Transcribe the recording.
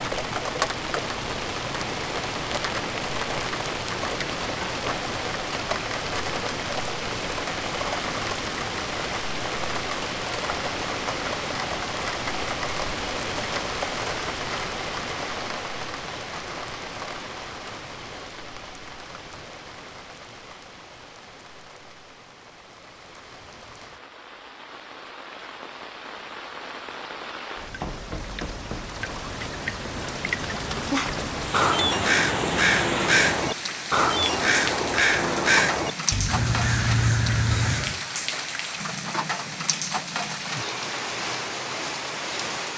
(no speech)